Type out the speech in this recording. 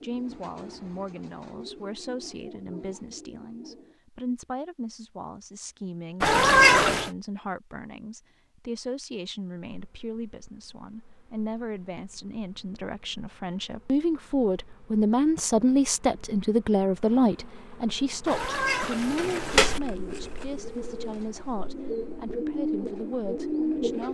James Wallace and Morgan Knowles were associated in business dealings, but in spite of Mrs. Wallace's scheming, suspicions, and heartburnings, the association remained a purely business one, and never advanced an inch in the direction of friendship. Moving forward, when the man suddenly stepped into the glare of the light, and she stopped with a moment of dismay which pierced Mr. Challoner's heart, and prepared him for the words which now